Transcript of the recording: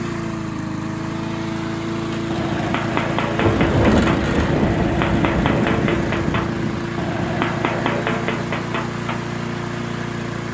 (no speech)